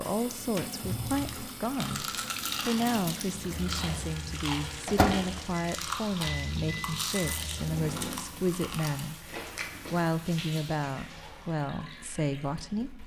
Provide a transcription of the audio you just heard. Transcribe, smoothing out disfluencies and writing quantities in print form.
all sorts were quite gone. For now, Christie's mission seemed to be sitting in a quiet corner making shirts in the most exquisite manner, while thinking about, well, say botany.